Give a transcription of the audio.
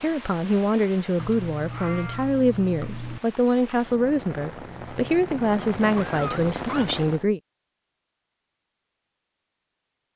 Hereupon he wandered into a boudoir formed entirely of mirrors, like the one in Castle Rosenberg, but here the glass is magnified to an astonishing degree.